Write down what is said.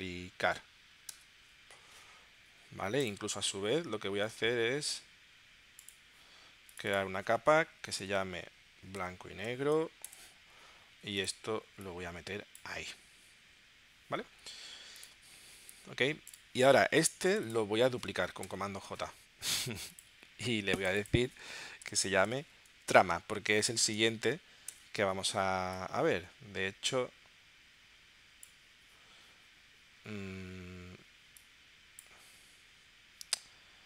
aplicar. ¿Vale? Incluso a su vez lo que voy a hacer es crear una capa que se llame blanco y negro y esto lo voy a meter ahí. ¿Vale? Ok. Y ahora este lo voy a duplicar con comando J. Y le voy a decir que se llame trama, porque es el siguiente que vamos a ver. De hecho,